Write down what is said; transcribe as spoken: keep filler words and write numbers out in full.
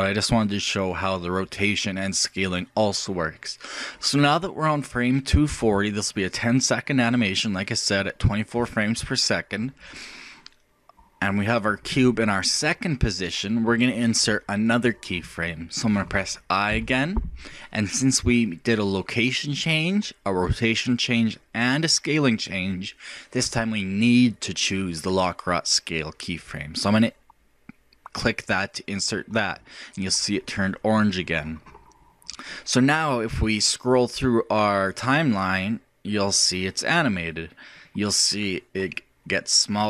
I just wanted to show how the rotation and scaling also works. So now that we're on frame two forty, this will be a ten second animation, like I said, at twenty-four frames per second. And we have our cube in our second position. We're going to insert another keyframe. So I'm going to press I again. And since we did a location change, a rotation change, and a scaling change, this time we need to choose the Lockrot scale keyframe. So I'm going to click that to insert that. And you'll see it turned orange again. So now if we scroll through our timeline, you'll see it's animated. You'll see it gets smaller.